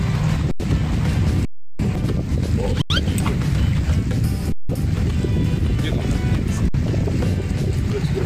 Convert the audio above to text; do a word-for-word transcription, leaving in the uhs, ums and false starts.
(no speech)